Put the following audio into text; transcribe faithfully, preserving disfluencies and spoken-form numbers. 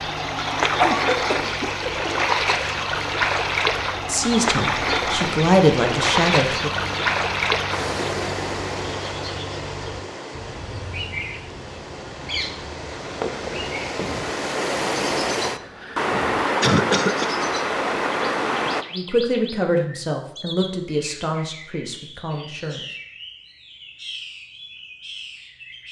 Seized her, she glided like a shadow through. He quickly recovered himself and looked at the astonished priest with calm assurance.